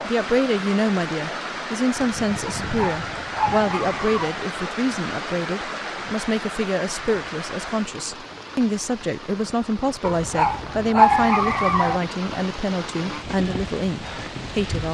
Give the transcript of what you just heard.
The upbraided, you know, my dear, is in some sense a superior, while the upbraided, if with reason upbraided, must make a figure as spiritless as conscious. In this subject, it was not impossible, I said, that they might find a little of my writing, and a pen or two, and a little ink. Hated